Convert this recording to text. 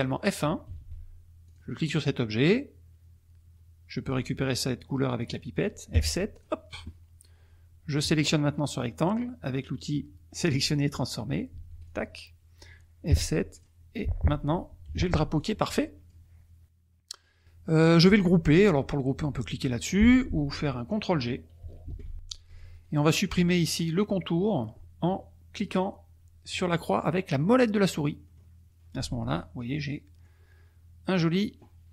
F1, je clique sur cet objet, je peux récupérer cette couleur avec la pipette, F7, hop. Je sélectionne maintenant ce rectangle avec l'outil sélectionner et transformer, tac, F7, et maintenant j'ai le drapeau qui est parfait. Je vais le grouper, alors pour le grouper on peut cliquer là-dessus, ou faire un CTRL-G, et on va supprimer ici le contour en cliquant sur la croix avec la molette de la souris. À ce moment-là, vous voyez, j'ai un joli